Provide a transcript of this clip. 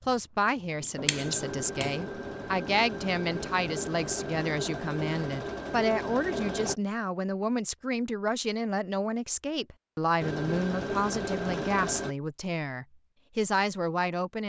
"Close by here, citoyen," said Desgas. "I gagged him and tied his legs together as you commanded." "But I ordered you just now, when the woman screamed, to rush in and let no one escape." The light of the moon looked positively ghastly with terror. His eyes were wide open,